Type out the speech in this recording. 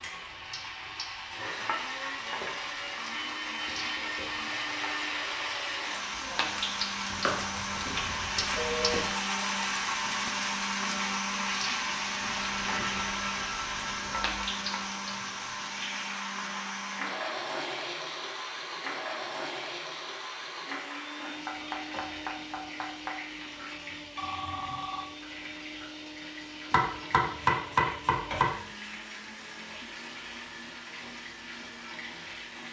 (no speech)